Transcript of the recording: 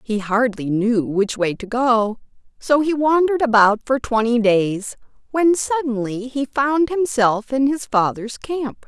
He hardly knew which way to go, so he wandered about for 20 days, when suddenly he found himself in his father's camp.